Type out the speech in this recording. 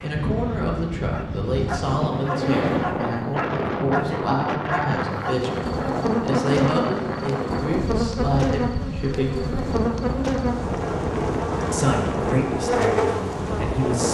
In a corner of the truck, the late Solomon's hair and one horse loud has a vision as they hug a brief sliding shipping. Son, great was there, and he was